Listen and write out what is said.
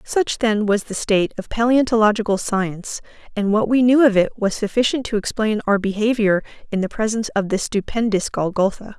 Such then was the state of paleontological science, and what we knew of it was sufficient to explain our behavior in the presence of this stupendous Golgotha.